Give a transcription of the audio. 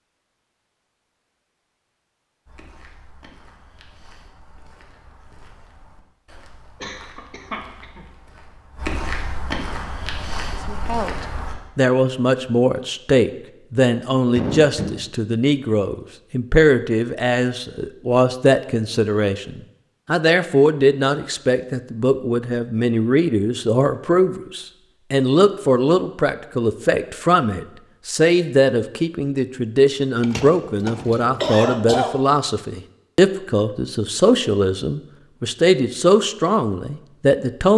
There was much more at stake than only justice to the Negroes, imperative as was that consideration. I therefore did not expect that the book would have many readers or approvers, and looked for little practical effect from it, save that of keeping the tradition unbroken of what I thought a better philosophy. The difficulties of socialism were stated so strongly that the tone